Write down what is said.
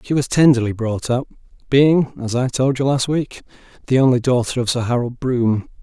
She was tenderly brought up, being, as I told you last week, the only daughter of Sir Harold Broome.